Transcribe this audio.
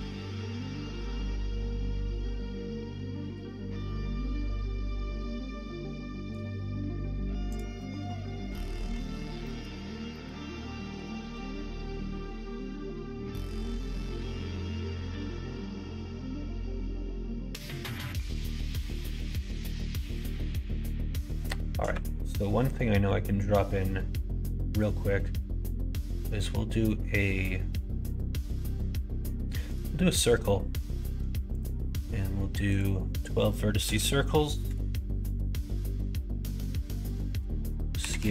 So one thing I know I can drop in real quick is we'll do a circle, and we'll do 12 vertices circles.